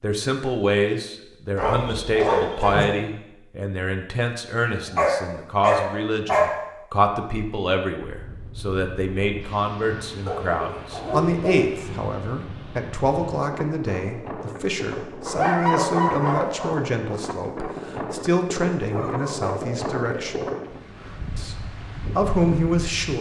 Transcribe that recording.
Their simple ways, their unmistakable piety, and their intense earnestness in the cause of religion caught the people everywhere, so that they made converts in crowds. On the 8th, however, at 12 o'clock in the day, the fissure suddenly assumed a much more gentle slope, still trending in a southeast direction, of whom he was sure